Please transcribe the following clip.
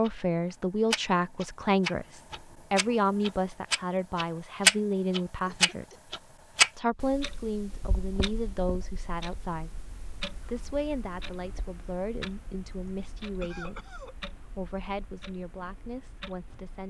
thoroughfares, the wheel track was clangorous. Every omnibus that clattered by was heavily laden with passengers. Tarpaulins gleamed over the knees of those who sat outside. This way and that the lights were blurred into a misty radiance. Overhead was mere blackness, whence descended